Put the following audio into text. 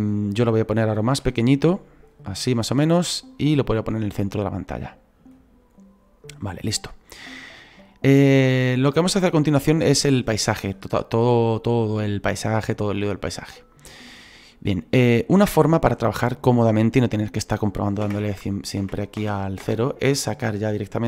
Yo lo voy a poner ahora más pequeñito, así más o menos, y lo voy a poner en el centro de la pantalla. Vale, listo. Lo que vamos a hacer a continuación es el paisaje, todo el paisaje, todo el lío del paisaje. Bien, una forma para trabajar cómodamente y no tener que estar comprobando dándole siempre aquí al 0 es sacar ya directamente